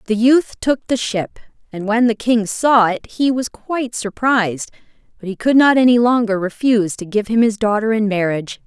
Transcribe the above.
The youth took the ship, and when the king saw it, he was quite surprised, but he could not any longer refuse to give him his daughter in marriage.